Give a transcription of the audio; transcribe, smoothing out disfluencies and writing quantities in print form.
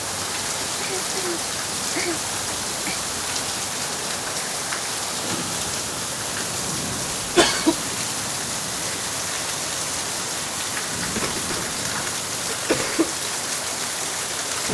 (no speech)